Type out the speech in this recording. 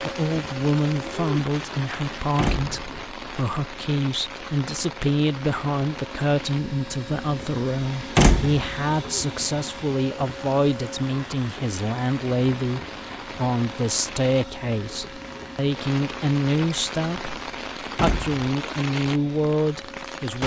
The old woman fumbled in her pocket for her keys and disappeared behind the curtain into the other room. He had successfully avoided meeting his landlady on the staircase, taking a new step, uttering a new word. His